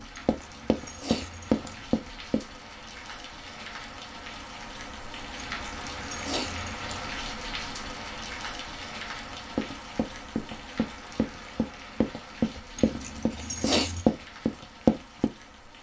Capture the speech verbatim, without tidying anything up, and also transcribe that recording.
(no speech)